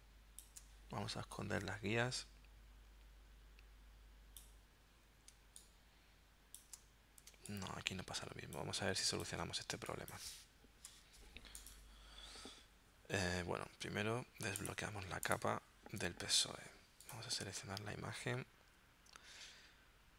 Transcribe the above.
Vamos a esconder las guías. No, aquí no pasa lo mismo. Vamos a ver si solucionamos este problema. Bueno, primero desbloqueamos la capa del PSOE. Vamos a seleccionar la imagen.